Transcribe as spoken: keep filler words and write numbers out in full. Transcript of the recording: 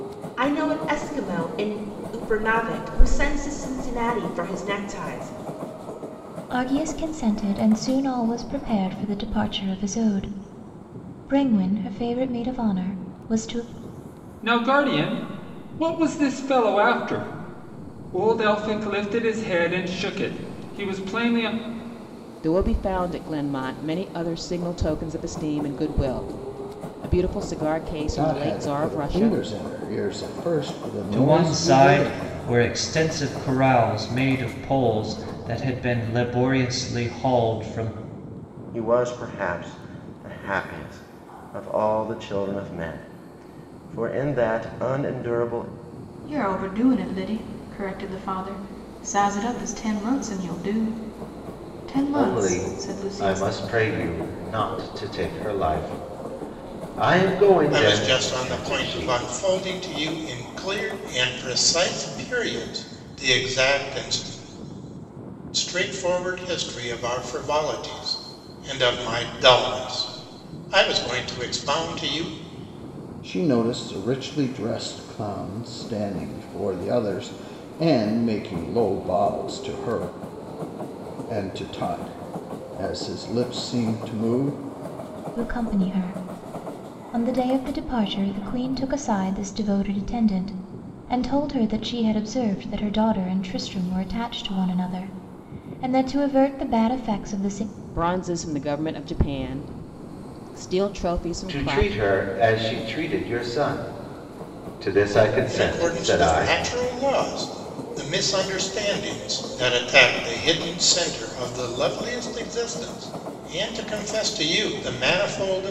I know an Eskimo in Upernavik who sends to Cincinnati for his neckties. Argius consented, and soon all was prepared for the departure of Isolde. Brengwain, her favorite maid of honor, was to... Now, Guardian, what was this fellow after? Old Elphick lifted his head and shook it. He was plainly a... There will be found at Glenmont many other signal tokens of esteem and goodwill. A beautiful cigar case from the late Tsar of Russia. Fingers in her ears at first, to one side were extensive corrals made of poles that had been laboriously hauled from... He was perhaps the happiest of all the children of men, for in that unendurable... You're overdoing it, Liddy, corrected the father. Size it up as ten months and you'll do. Ten months, Only, said Lucy. I must pray you not to take her life. I am going I was just on the point of unfolding to you in clear and precise periods the exact and straightforward history of our frivolities and of my dullness. I was going to expound to you. She noticed a richly dressed clown standing before the others and making low bows to her and to Todd, as his lips seemed to move. To accompany her. On the day of the departure, the Queen took aside this devoted attendant, and told her that she had observed that her daughter and Tristram were attached to one another, and that to avert the bad effects of the si bronzes from the government of Japan, steel trophies from to treat her as she treated your son. To this I consent, said I. Natural laws, the misunderstandings that attack the hidden center of the loveliest existence, and to confess to you the manifold